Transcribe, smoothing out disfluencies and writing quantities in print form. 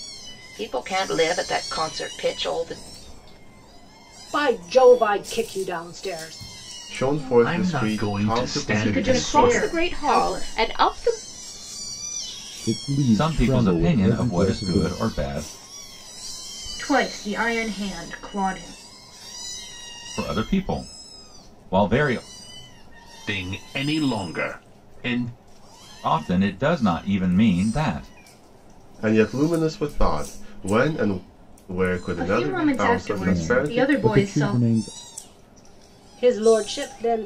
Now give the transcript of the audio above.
People can't live at that concert pitch all the... By Jove, I'd kick you downstairs. Shown forth the street, going to stand you could just cross the great hall and up the... Some people's opinion of what is good or bad. Twice the iron hand clawed him. For other people. While very... thing any longer. And often it does not even mean that. And yet luminous with thought, when and where could another be found so transparent? The other boys saw... His lordship then